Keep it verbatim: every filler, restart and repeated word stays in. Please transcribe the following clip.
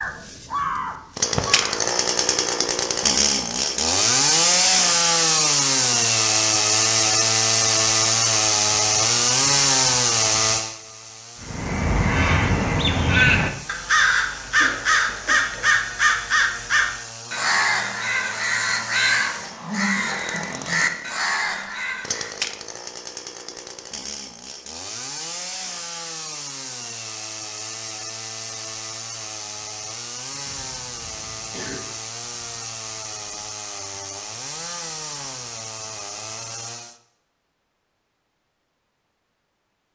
(no speech)